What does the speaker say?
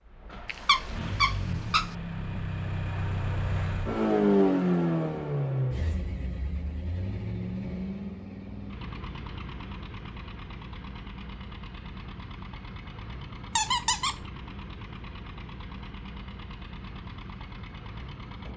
(no speech)